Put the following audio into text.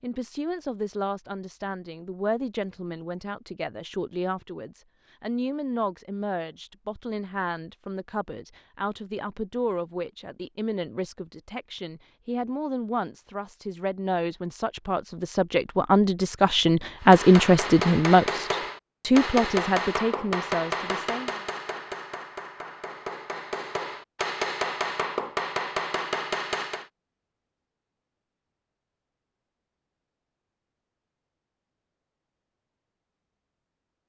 In pursuance of this last understanding, the worthy gentlemen went out together shortly afterwards, and Newman Noggs emerged, bottle in hand, from the cupboard, out of the upper door of which, at the imminent risk of detection, he had more than once thrust his red nose when such parts of the subject were under discussion as interested him most. Two plotters had betaken themselves to the same